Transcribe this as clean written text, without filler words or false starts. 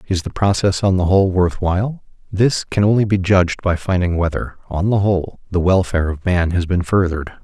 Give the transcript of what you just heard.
Is the process on the whole worthwhile? This can only be judged by finding whether, on the whole, the welfare of man has been furthered.